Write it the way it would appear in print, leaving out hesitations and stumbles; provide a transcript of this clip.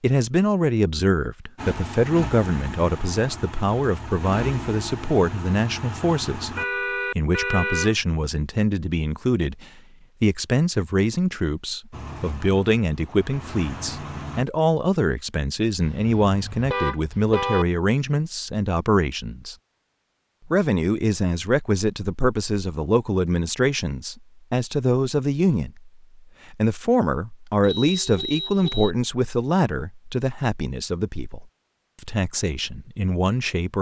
It has been already observed that the federal government ought to possess the power of providing for the support of the national forces, in which proposition was intended to be included the expense of raising troops, of building and equipping fleets, and all other expenses in any wise connected with military arrangements and operations. Revenue is as requisite to the purposes of the local administrations as to those of the Union, and the former are at least of equal importance with the latter to the happiness of the people. Taxation in one shape or